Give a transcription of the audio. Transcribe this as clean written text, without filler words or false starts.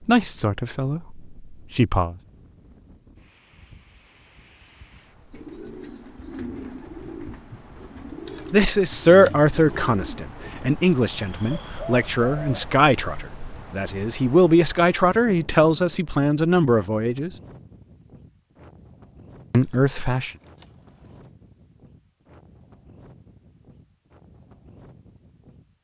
Nice sort of fellow." She paused. "This is Sir Arthur Coniston, an English gentleman, lecturer and sky trotter. That is, he will be a sky trotter. He tells us he plans a number of voyages in Earth fashion."